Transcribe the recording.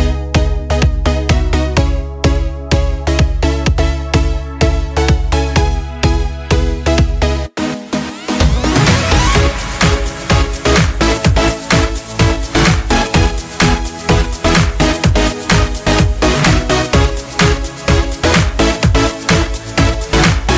(no speech)